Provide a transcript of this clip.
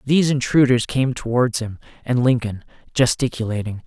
These intruders came towards him, and Lincoln, gesticulating,